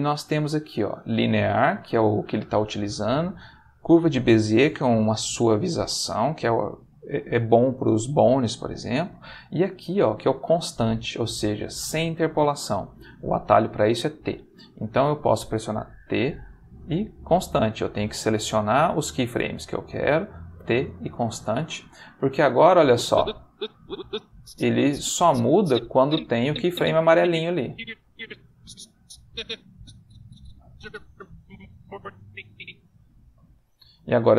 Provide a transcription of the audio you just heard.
Nós temos aqui, ó, linear, que é o que ele está utilizando, curva de Bézier, que é uma suavização, que é bom para os bones, por exemplo, e aqui, ó, que é o constante, ou seja, sem interpolação. O atalho para isso é T. Então eu posso pressionar T e constante. Eu tenho que selecionar os keyframes que eu quero, T e constante, porque agora, olha só, ele só muda quando tem o keyframe amarelinho ali. E agora